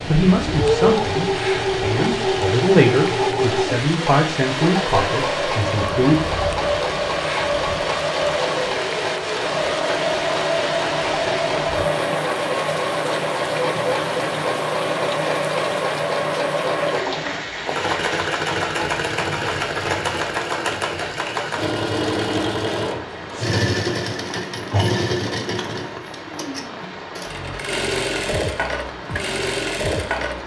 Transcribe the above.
But he must do something. And, a little later, with 75 cents in his pocket and some food,